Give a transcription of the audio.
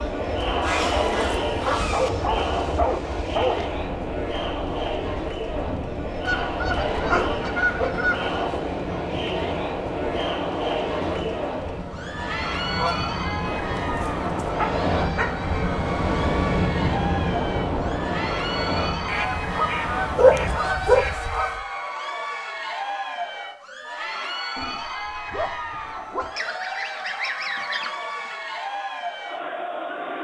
(no speech)